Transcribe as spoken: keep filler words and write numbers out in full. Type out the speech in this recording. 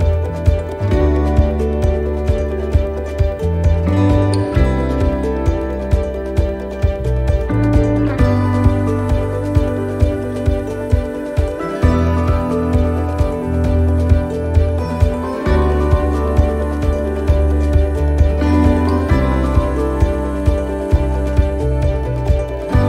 (no speech)